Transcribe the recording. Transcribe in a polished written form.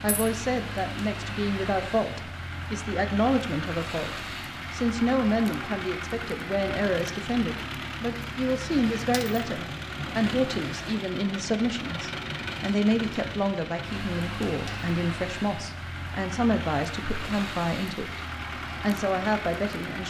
I've always said that next to being without fault is the acknowledgement of a fault, since no amendment can be expected where an error is defended. But you will see in this very letter, and Hortense even in his submissions, and they may be kept longer by keeping them cool and in fresh moss, and some advise to put camphor into it. And so I have by Betty and